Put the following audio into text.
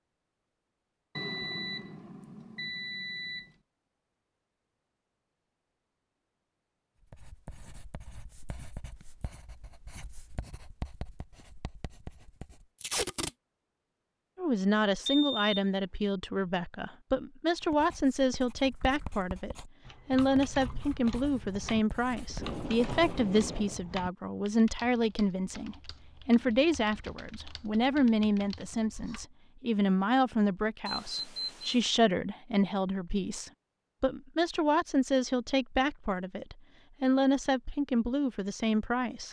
There was not a single item that appealed to Rebecca, but Mr. Watson says he'll take back part of it and let us have pink and blue for the same price. The effect of this piece of doggerel was entirely convincing, and for days afterwards, whenever Minnie meant the Simpsons, even a mile from the brick house, she shuddered and held her peace. But Mr. Watson says he'll take back part of it and let us have pink and blue for the same price.